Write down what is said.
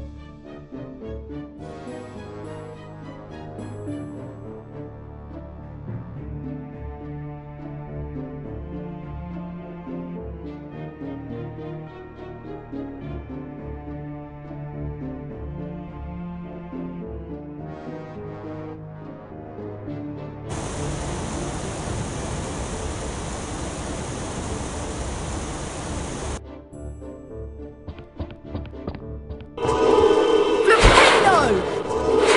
(no speech)